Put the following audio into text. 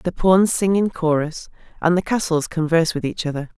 The pawns sing in chorus, and the castles converse with each other.